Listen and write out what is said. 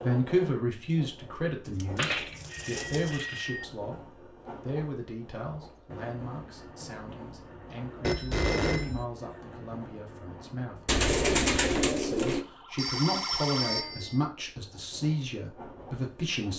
Vancouver refused to credit the news, yet there was the ship's log. There were the details, landmarks, soundings, anchorages 30 miles up the Columbia from its mouth. It says she could not tolerate as much as the seizure of a fishing